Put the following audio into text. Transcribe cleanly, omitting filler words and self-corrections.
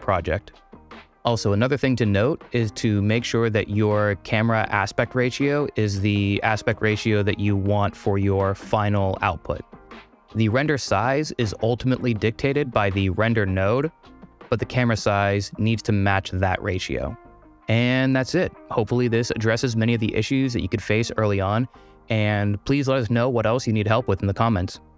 project. Also, another thing to note is to make sure that your camera aspect ratio is the aspect ratio that you want for your final output. The render size is ultimately dictated by the render node, but the camera size needs to match that ratio. And that's it. Hopefully this addresses many of the issues that you could face early on, and please let us know what else you need help with in the comments.